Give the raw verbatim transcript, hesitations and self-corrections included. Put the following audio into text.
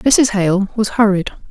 Missus Hale was hurried.